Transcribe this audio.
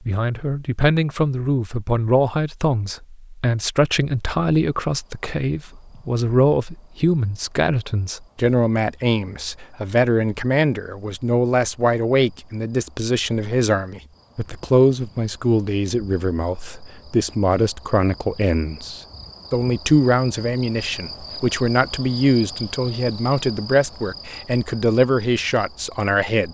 behind her, depending from the roof upon rawhide thongs, and stretching entirely across the cave was a row of human skeletons. General Matt Ames, a veteran commander, was no less wide awake in the disposition of his army. At the close of my school days at Rivermouth, this modest chronicle ends. With only 2 rounds of ammunition, which were not to be used until he had mounted the breastwork and could deliver his shots on our heads.